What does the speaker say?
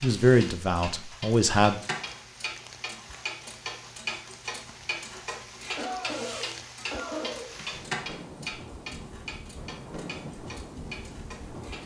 He was very devout, always had.